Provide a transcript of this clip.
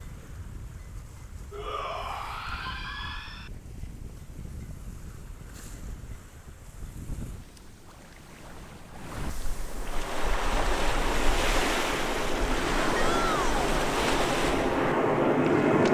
(no speech)